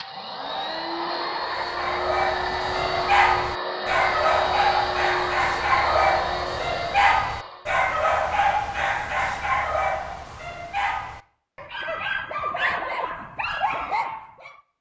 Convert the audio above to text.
(no speech)